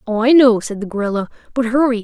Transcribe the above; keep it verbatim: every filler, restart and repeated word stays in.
"I know," said the gorilla, "but hurry,